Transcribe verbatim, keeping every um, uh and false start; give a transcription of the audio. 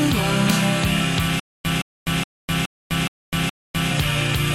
(no speech)